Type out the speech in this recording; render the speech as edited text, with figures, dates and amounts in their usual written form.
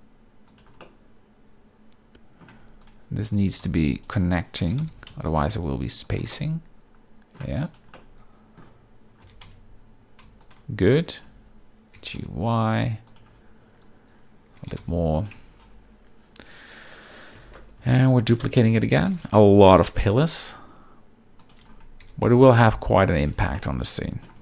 This needs to be connecting, otherwise it will be spacing. Yeah. Good. GY. A bit more. And we're duplicating it again. A lot of pillars. But it will have quite an impact on the scene.